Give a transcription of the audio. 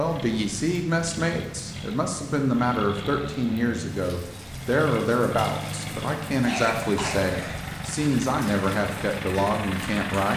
Well, do you see, messmates? It must have been the matter of 13 years ago, there or thereabouts, but I can't exactly say. Seems I never have kept a log in Camp Wright.